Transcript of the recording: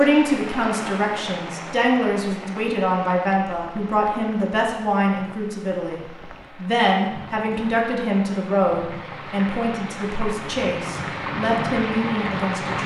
According to the Count's directions, Danglars was waited on by Vampa, who brought him the best wine and fruits of Italy. Then, having conducted him to the road, and pointed to the post-chaise, left him leaning against a tree.